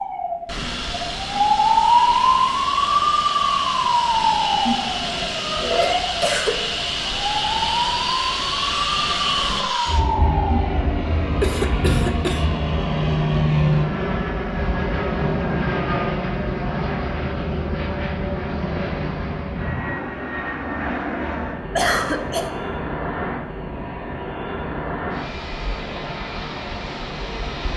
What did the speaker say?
(no speech)